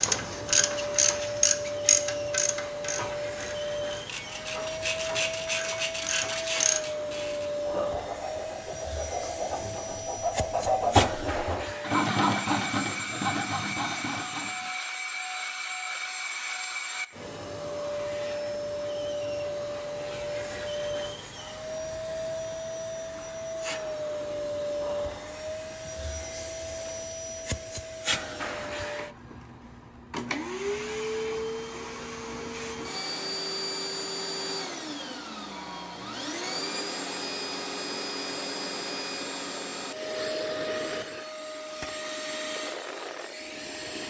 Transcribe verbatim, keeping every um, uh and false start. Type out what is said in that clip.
(no speech)